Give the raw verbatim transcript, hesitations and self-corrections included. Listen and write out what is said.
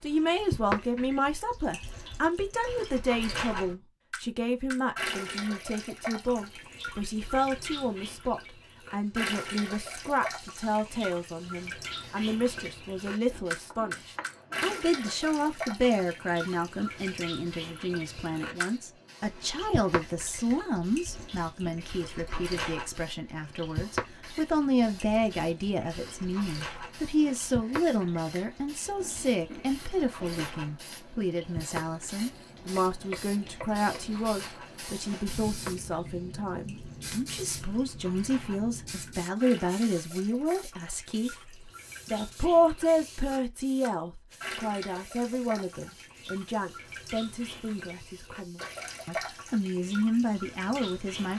So you may as well give me my supper and be done with the day's trouble. She gave him that thinking he'd take it to a bog, but he fell to on the spot and did not leave a scrap to tell tales on him, and the mistress was a little astonished. "How big to show off the bear," cried Malcolm, entering into Virginia's plan at once. "A child of the slums?" Malcolm and Keith repeated the expression afterwards, with only a vague idea of its meaning. "But he is so little, Mother, and so sick and pitiful-looking," pleaded Miss Allison. The master was going to cry out he was, but he bethought himself in time. "Don't you suppose Jonesy feels as badly about it as we would?" asked Keith. "The porter's purty elf!" cried out every one of them, and Jack bent his finger at his comrade. "Amusing him by the hour with his